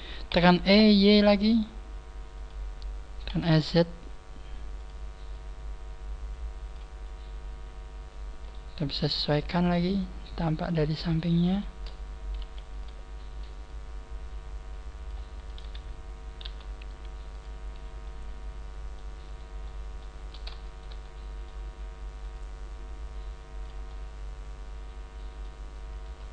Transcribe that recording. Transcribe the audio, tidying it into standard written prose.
tekan EY lagi, tekan EZ, kita bisa sesuaikan lagi tampak dari sampingnya.